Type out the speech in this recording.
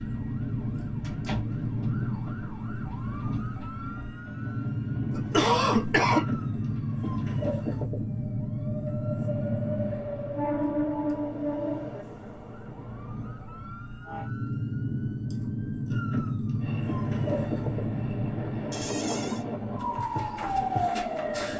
(no speech)